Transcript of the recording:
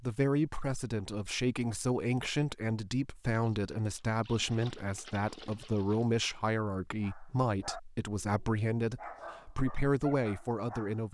The very precedent of shaking so ancient and deep-founded an establishment as that of the Romish hierarchy might, it was apprehended, prepare the way for other innovations.